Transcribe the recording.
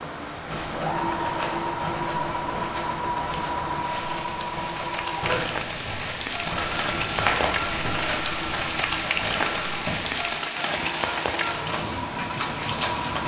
(no speech)